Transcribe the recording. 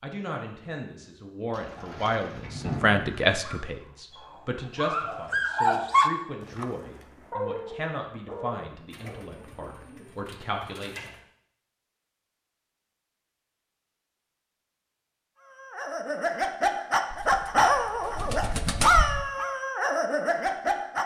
I do not intend this as a warrant for wildness and frantic escapades, but to justify soul's frequent joy in what cannot be defined to the intellect part or to calculation.